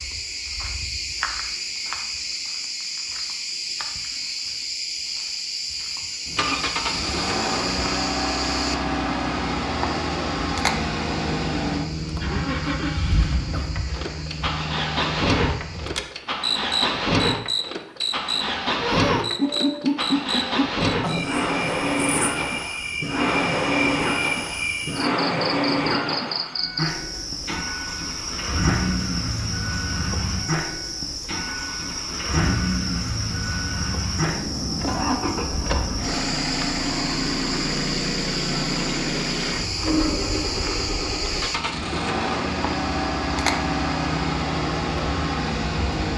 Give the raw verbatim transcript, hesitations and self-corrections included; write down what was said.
(no speech)